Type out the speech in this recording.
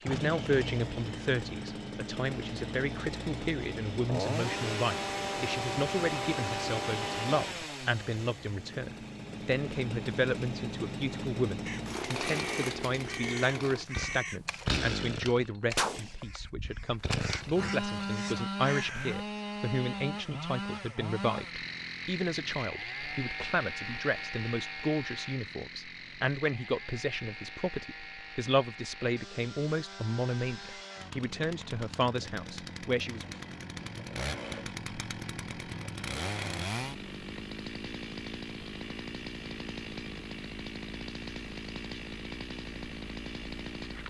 She was now verging upon the 30s, a time which is a very critical period in a woman's emotional life, if she has not already given herself over to love, and been loved in return. Then came her development into a beautiful woman, content for the time to be languorously stagnant, and to enjoy the rest and peace which had come to her. Lord Blessington was an Irish peer, for whom an ancient title had been revived. Even as a child, he would clamour to be dressed in the most gorgeous uniforms, and when he got possession of his property, his love of display became almost a monomania. He returned to her father's house, where she was...